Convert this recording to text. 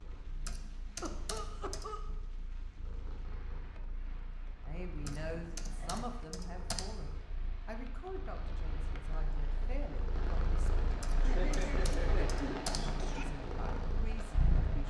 Avery knows that some of them have fallen. I recall Dr. Jenkins's idea fairly on this reason we